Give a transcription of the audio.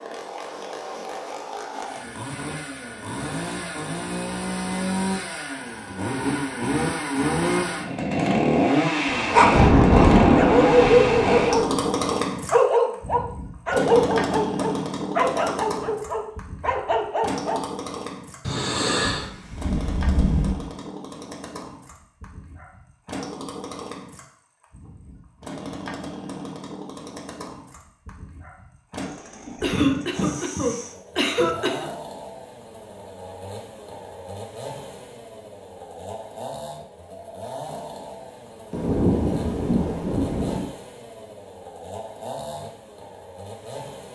(no speech)